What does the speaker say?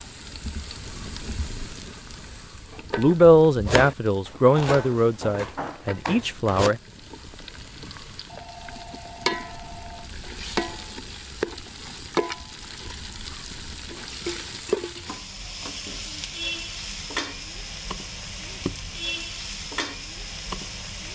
Bluebells and daffodils growing by the roadside, and each flower